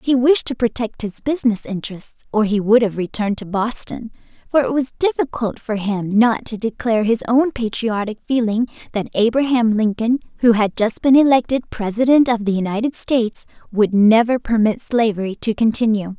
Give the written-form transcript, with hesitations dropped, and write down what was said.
He wished to protect his business interests, or he would have returned to Boston, for it was difficult for him not to declare his own patriotic feeling that Abraham Lincoln, who had just been elected President of the United States, would never permit slavery to continue.